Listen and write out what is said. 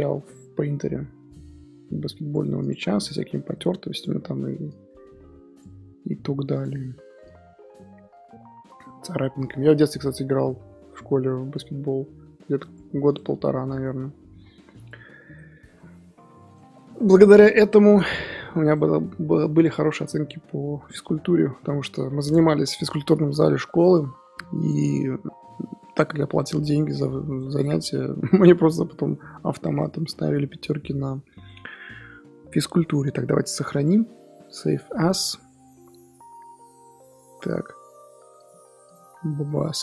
в принтере баскетбольного мяча со всякими потертостями там и так далее. Царапинками. Я в детстве, кстати, играл в школе в баскетбол. Где-то года полтора, наверное. Благодаря этому у меня были хорошие оценки по физкультуре, потому что мы занимались в физкультурном зале школы, и так как я платил деньги за занятия, мне просто потом автоматом ставили 5 на физкультуре. Так, давайте сохраним. Save as. Так. Бабас.